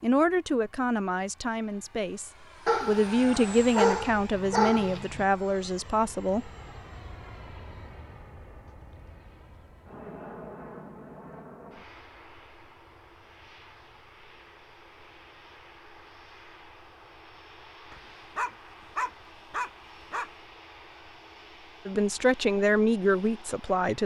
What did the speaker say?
In order to economize time and space, with a view to giving an account of as many of the travelers as possible, have been stretching their meager wheat supply to